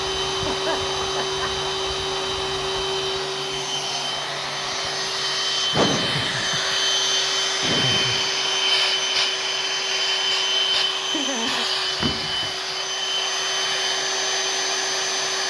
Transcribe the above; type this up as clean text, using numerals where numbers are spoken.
(no speech)